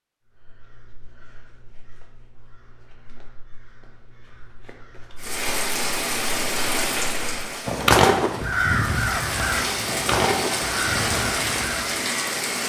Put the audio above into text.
(no speech)